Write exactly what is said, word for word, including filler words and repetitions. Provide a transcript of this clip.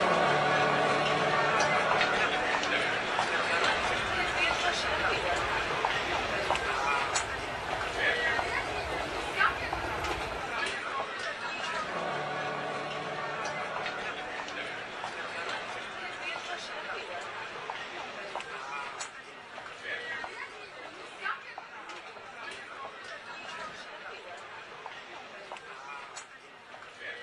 (no speech)